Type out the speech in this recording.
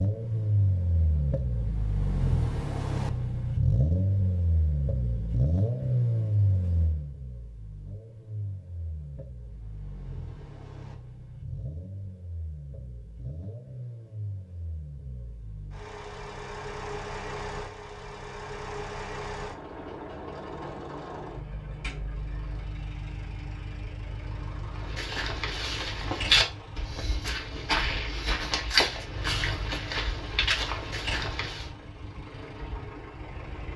(no speech)